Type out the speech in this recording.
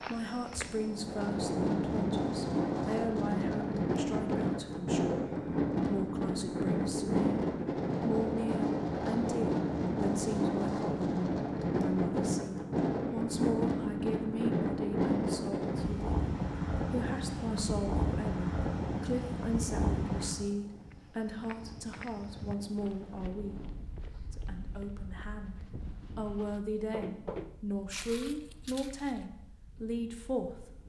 My heart springs faster than twinges, there my hand, strike out to come short. More close it brings to me, more near and dear than seems my father, my mother see. Once more I give me body and soul to thee, who hast my soul forever. Cliff and sand recede, and heart to heart once more are we. And open hand, a worthy day, nor shrew nor tame, lead forth